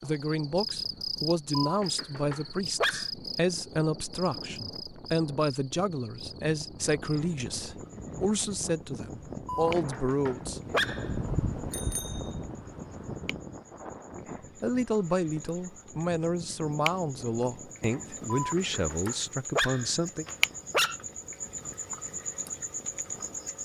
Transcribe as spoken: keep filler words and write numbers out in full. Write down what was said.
The green box was denounced by the priests as an obstruction and by the jugglers as sacrilegious. Ursus said to them, "Old brutes." Little by little, manners surmount the law. Hank, wintry shovels struck upon something